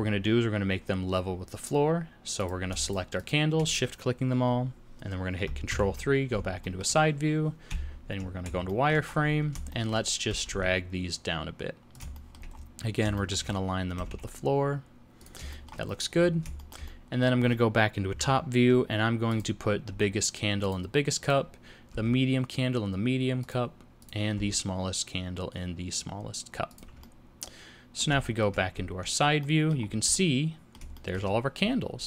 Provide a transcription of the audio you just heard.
What we're going to do is we're going to make them level with the floor. So we're going to select our candles, shift clicking them all, and then we're going to hit Control-3, go back into a side view. Then we're going to go into wireframe, and let's just drag these down a bit. Again, we're just going to line them up with the floor. That looks good. And then I'm going to go back into a top view, and I'm going to put the biggest candle in the biggest cup, the medium candle in the medium cup, and the smallest candle in the smallest cup. So now if we go back into our side view, you can see there's all of our candles.